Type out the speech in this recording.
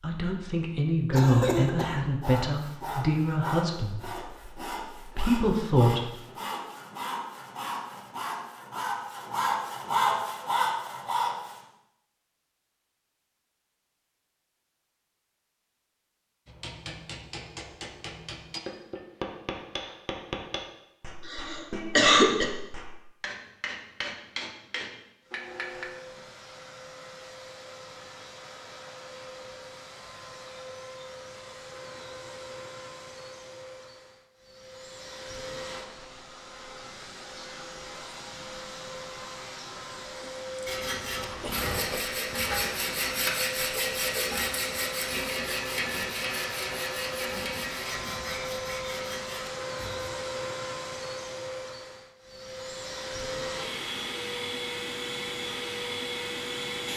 I don't think any girl ever had a better, dearer husband. People thought,